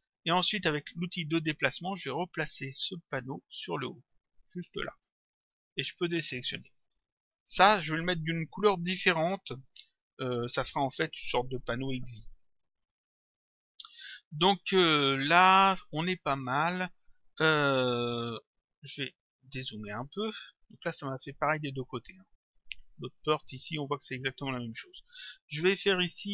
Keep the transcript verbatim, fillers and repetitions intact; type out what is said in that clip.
Et ensuite, avec l'outil de déplacement, je vais replacer ce panneau sur le haut, juste là. Et je peux désélectionner. Ça, je vais le mettre d'une couleur différente. Euh, ça sera en fait une sorte de panneau exit. Donc euh, là, on est pas mal. Euh, je vais dézoomer un peu. Donc là, ça m'a fait pareil des deux côtés. Hein. L'autre porte ici, on voit que c'est exactement la même chose. Je vais faire ici